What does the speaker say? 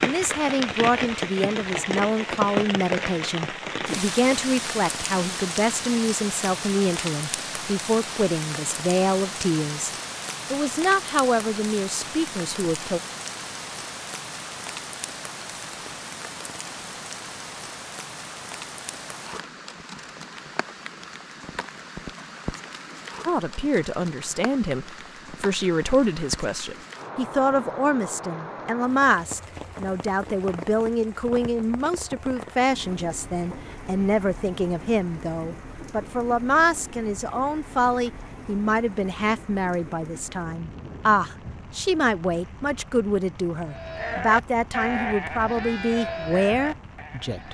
and this having brought him to the end of his melancholy meditation, he began to reflect how he could best amuse himself in the interim, before quitting this vale of tears. It was not, however, the mere speakers who were not appear to understand him, for she retorted his question. He thought of Ormiston and La Masque. No doubt they were billing and cooing in most approved fashion just then, and never thinking of him, though. But for La Masque and his own folly, he might have been half married by this time. Ah, she might wait. Much good would it do her. About that time he would probably be... where? Jet.